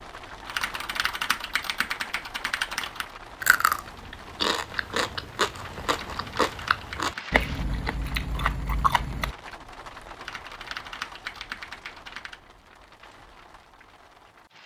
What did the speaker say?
(no speech)